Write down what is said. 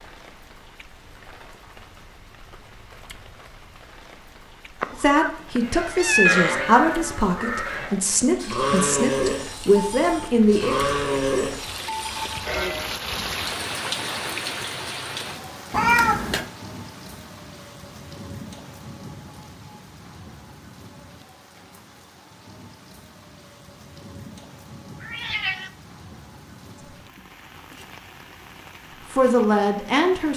With that, he took the scissors out of his pocket and snipped with them in the air. For the lad and her